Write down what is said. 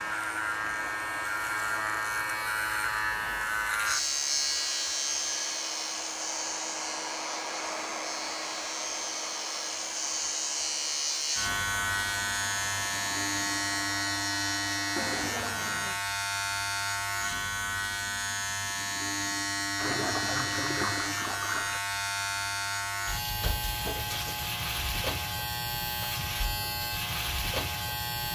(no speech)